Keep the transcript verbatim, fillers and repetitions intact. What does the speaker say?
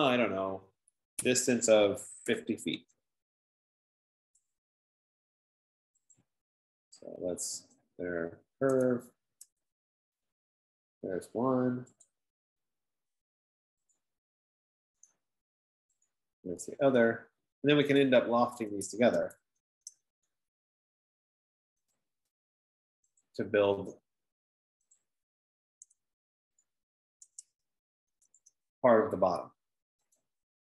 I don't know, distance of fifty feet. So let's, their curve. There's one. There's the other. And then we can end up lofting these together to build part of the bottom.